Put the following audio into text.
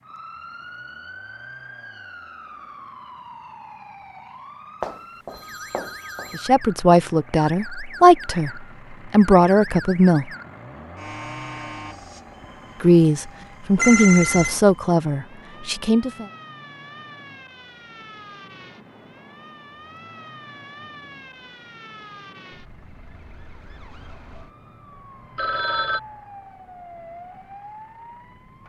The shepherd's wife looked at her, liked her, and brought her a cup of milk. Grise, from thinking herself so clever, she came to